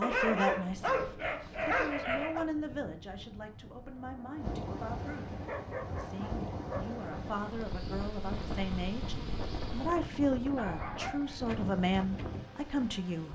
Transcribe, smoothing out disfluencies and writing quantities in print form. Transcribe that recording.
I'll show that myself. If there is no one in the village I should like to open my mind to about Ruth, seeing you are a father of a girl about the same age, and that I feel you are a true sort of a man, I come to you.